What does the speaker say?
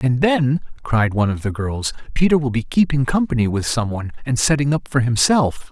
And then, cried one of the girls, Peter will be keeping company with someone and setting up for himself.